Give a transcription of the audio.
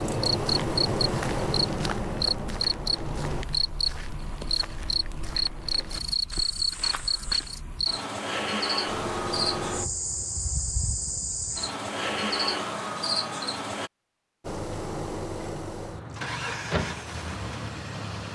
(no speech)